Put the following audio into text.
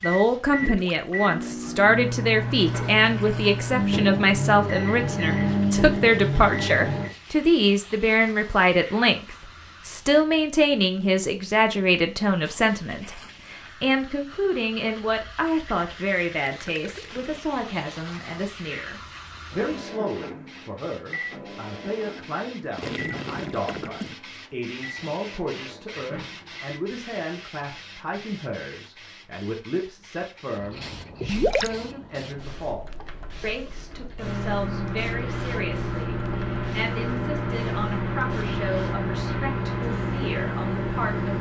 The whole company at once started to their feet, and, with the exception of myself and Ritzner, took their departure. To these the Baron replied at length, still maintaining his exaggerated tone of sentiment, and concluding in what I thought very bad taste, with a sarcasm and a sneer. Very slowly, for her, Anthea climbed down into my dogcart, aiding Small Porges to earth, and with his hand clasped tight in hers, and with lips set firm, she turned and entered the hall. Wraiths took themselves very seriously, and insisted on a proper show of respectful fear on the part of